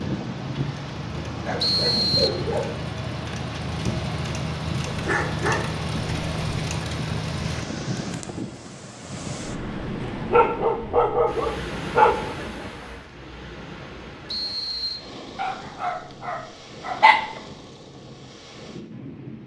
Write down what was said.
(no speech)